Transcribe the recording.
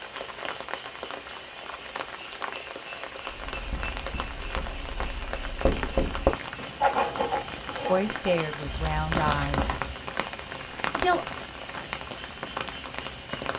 Boy stared with round eyes.